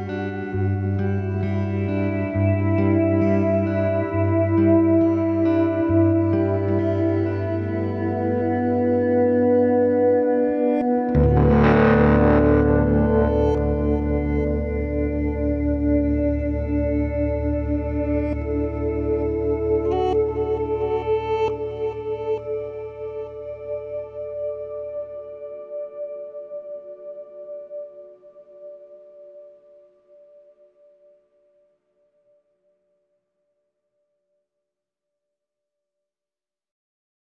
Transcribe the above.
(no speech)